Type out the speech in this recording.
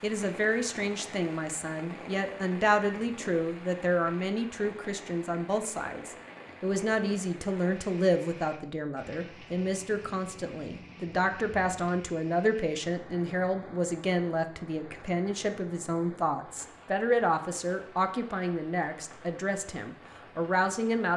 It is a very strange thing, my son, yet undoubtedly true, that there are many true Christians on both sides. It was not easy to learn to live without the dear mother. They missed her constantly. The doctor passed on to another patient, and Harold was again left to the companionship of his own thoughts. The Confederate officer, occupying the next, addressed him, arousing him out